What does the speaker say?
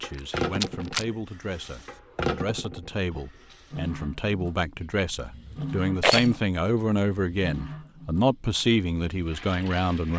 matches he went from table to dresser, from dresser to table, and from table back to dresser, doing the same thing over and over again, and not perceiving that he was going round and